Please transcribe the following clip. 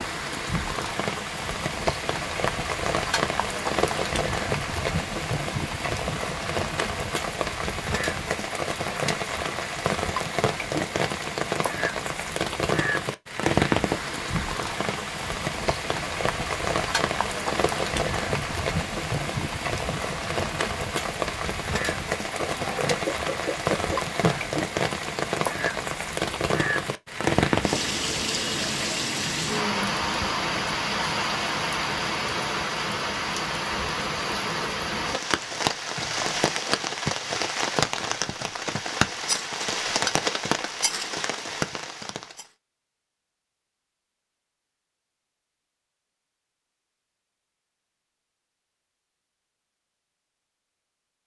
(no speech)